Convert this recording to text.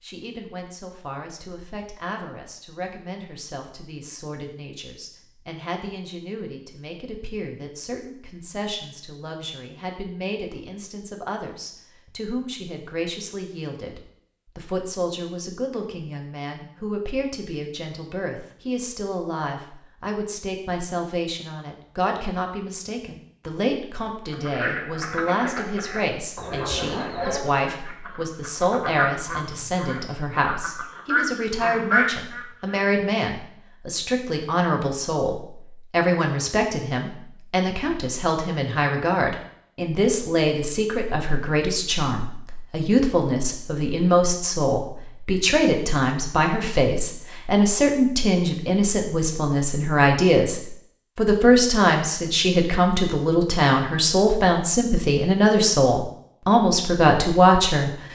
She even went so far as to affect avarice to recommend herself to these sordid natures, and had the ingenuity to make it appear that certain concessions to luxury had been made at the instance of others, to whom she had graciously yielded. The foot soldier was a good looking young man, who appeared to be of gentle birth. "He is still alive. I would stake my salvation on it. God cannot be mistaken. The late Comte de Dey was the last of his race, and she, his wife, was the sole heiress and descendant of her house. He was a retired merchant, a married man, a strictly honourable soul. Everyone respected him, and the Countess held him in high regard. In this lay the secret of her greatest charm, a youthfulness of the inmost soul, betrayed at times by her face, and a certain tinge of innocent wistfulness in her ideas. For the first time since she had come to the little town her soul found sympathy in another soul, almost forgot to watch her.